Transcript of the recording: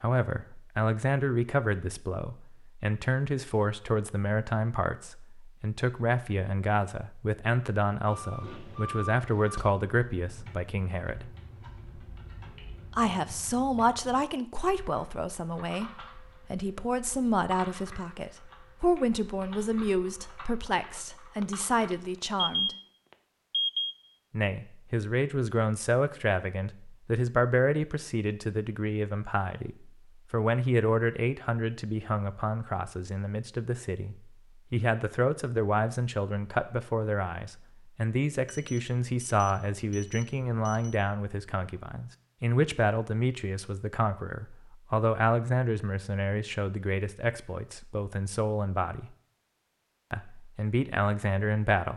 However, Alexander recovered this blow, and turned his force towards the maritime parts, and took Raphia and Gaza, with Anthedon also, which was afterwards called Agrippias by King Herod. I have so much that I can quite well throw some away. And he poured some mud out of his pocket. Poor Winterbourne was amused, perplexed, and decidedly charmed. Nay, his rage was grown so extravagant that his barbarity proceeded to the degree of impiety. For when he had ordered 800 to be hung upon crosses in the midst of the city, he had the throats of their wives and children cut before their eyes, and these executions he saw as he was drinking and lying down with his concubines, in which battle Demetrius was the conqueror, although Alexander's mercenaries showed the greatest exploits, both in soul and body, and beat Alexander in battle.